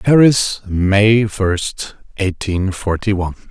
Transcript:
Paris, May 1st, 1841.